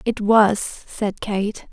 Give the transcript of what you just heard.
"It was," said Kate.